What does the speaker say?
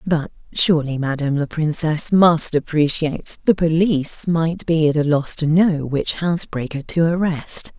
But surely Madame la Princesse must appreciate the police might be at a loss to know which housebreaker to arrest.